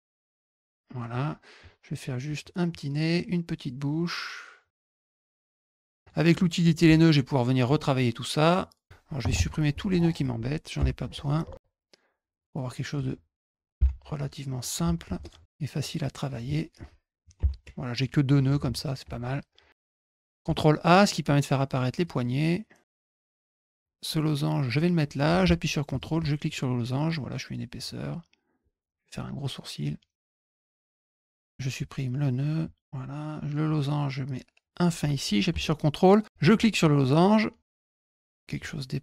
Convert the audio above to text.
Voilà, je vais faire juste un petit nez, une petite bouche. Avec l'utilité les nœuds, je vais pouvoir venir retravailler tout ça. Alors, je vais supprimer tous les nœuds qui m'embêtent, j'en ai pas besoin. Pour avoir quelque chose de relativement simple et facile à travailler. Voilà, j'ai que 2 nœuds comme ça, c'est pas mal. CTRL A, ce qui permet de faire apparaître les poignées. Ce losange, je vais le mettre là, j'appuie sur CTRL, je clique sur le losange, voilà, je fais une épaisseur. Je vais faire un gros sourcil. Je supprime le nœud, voilà, le losange, je mets un fin ici, j'appuie sur CTRL, je clique sur le losange, quelque chose d'épais.